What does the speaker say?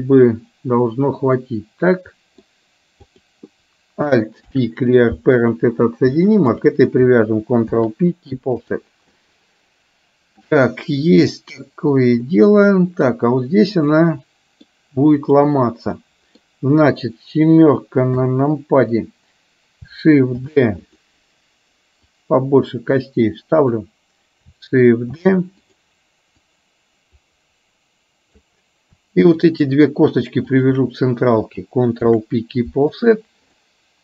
должно хватить. Так. Alt-P, Clear Parent это отсоединим, а к этой привяжем Ctrl-P, тип Offset. Так, есть такое дело. Так, а вот здесь она будет ломаться. Значит, семерка на нампаде. Shift-D. Побольше костей вставлю. Shift-D. И вот эти две косточки привяжу к централке. Ctrl-P, Keep Offset.